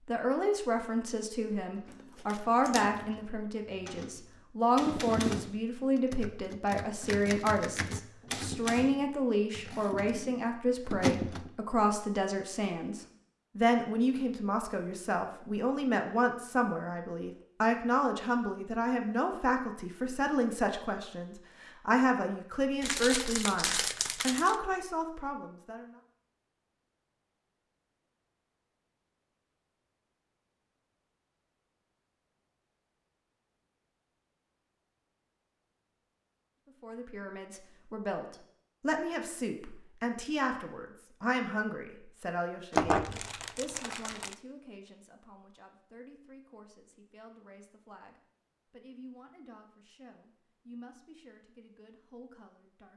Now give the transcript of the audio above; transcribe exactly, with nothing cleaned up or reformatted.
The earliest references to him are far back in the primitive ages, long before he was beautifully depicted by Assyrian artists, straining at the leash or racing after his prey across the desert sands. Then, when you came to Moscow yourself, we only met once somewhere, I believe. I acknowledge humbly that I have no faculty for settling such questions. I have a Euclidean earthly mind, and how could I solve problems that are not... Before the pyramids were built. Let me have soup, and tea afterwards. I am hungry, said Alyosha. This was one of the two occasions upon which out of thirty-three courses he failed to raise the flag. But if you want a dog for show, you must be sure to get a good whole-colored dark